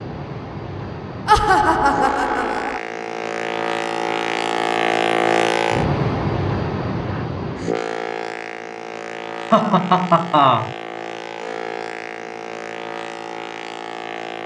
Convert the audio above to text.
(no speech)